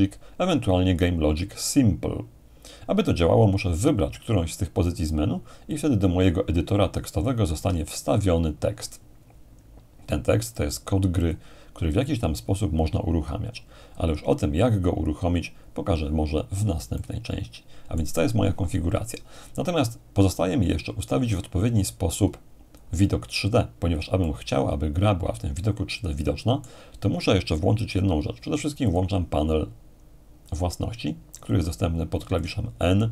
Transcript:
ewentualnie GameLogic Simple. Aby to działało, muszę wybrać którąś z tych pozycji z menu i wtedy do mojego edytora tekstowego zostanie wstawiony tekst. Ten tekst to jest kod gry, który w jakiś tam sposób można uruchamiać, ale już o tym, jak go uruchomić, pokażę może w następnej części. A więc to jest moja konfiguracja. Natomiast pozostaje mi jeszcze ustawić w odpowiedni sposób widok 3D, ponieważ abym chciał, aby gra była w tym widoku 3D widoczna, to muszę jeszcze włączyć jedną rzecz. Przede wszystkim włączam panel własności, który jest dostępny pod klawiszem N